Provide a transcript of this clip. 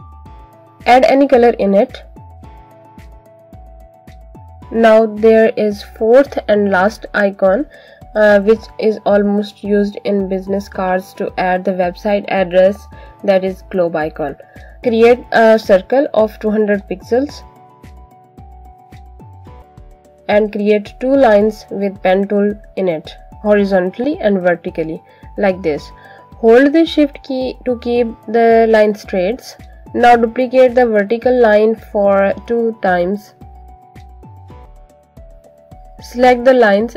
Add any color in it. Now there is fourth and last icon, which is almost used in business cards to add the website address, that is globe icon. Create a circle of 200 pixels and create 2 lines with pen tool in it, horizontally and vertically, like this. Hold the shift key to keep the line straight. Now duplicate the vertical line for 2 times. Select the lines